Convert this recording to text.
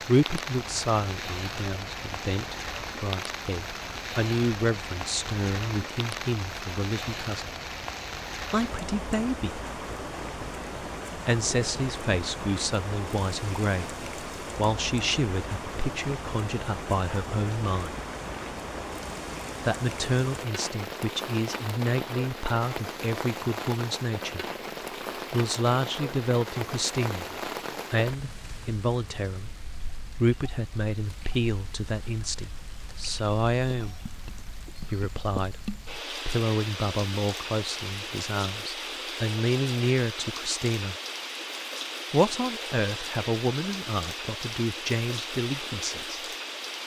Rupert looked silently down to the bent, bright head. A new reverence stirred within him for the little cousin. "My pretty baby!" And Cecily's face grew suddenly white and grey, while she shivered at the picture conjured up by her own mind. That maternal instinct which is innately part of every good woman's nature was largely developed in Christina, and, involuntarily, Rupert had made an appeal to that instinct. "So I am," he replied, pillowing Baba more closely in his arms, and leaning nearer to Christina. "What on earth have a woman and art got to do with James' delinquencies?"